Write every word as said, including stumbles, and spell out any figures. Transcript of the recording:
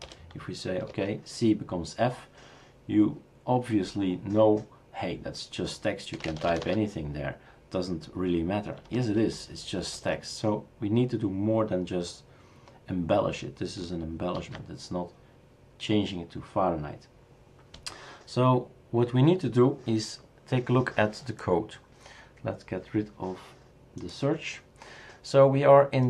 If we say, okay, C becomes F, you obviously know, hey, that's just text, you can type anything there. Doesn't really matter. Yes, it is, it's just text. So we need to do more than just embellish it. This is an embellishment, it's not changing it to Fahrenheit. So what we need to do is take a look at the code. Let's get rid of the search. So we are in